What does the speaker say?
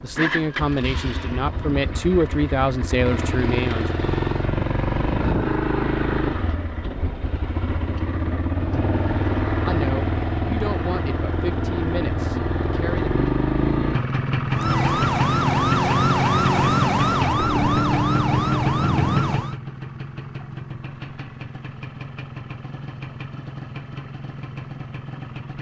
The sleeping accommodations did not permit 2,000 or 3,000 sailors to remain on shore. I know, you don't want it but 15 minutes to carry the...